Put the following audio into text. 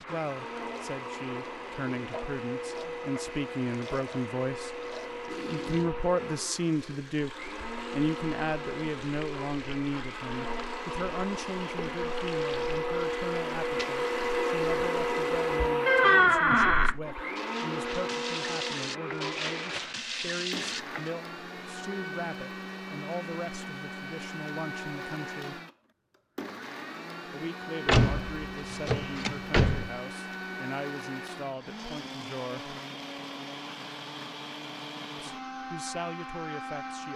"Well," said she, turning to Prudence, and speaking in a broken voice, "you can report this scene to the Duke, and you can add that we have no longer need of him." With her unchanging good humor and her eternal apathy, she never left the bellman to whom she was whipped, and was perfectly happy in ordering eggs, berries, milk, stewed rabbit, and all the rest of the traditional lunch in the country. A week later, Marguerite was settled in her country house, and I was installed at Pointe-du-Jour, whose salutary effects she